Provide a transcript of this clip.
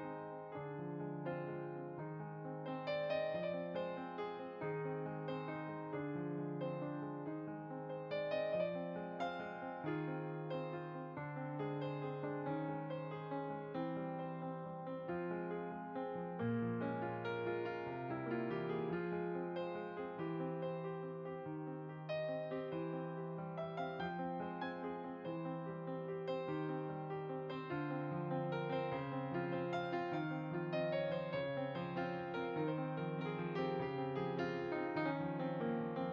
(no speech)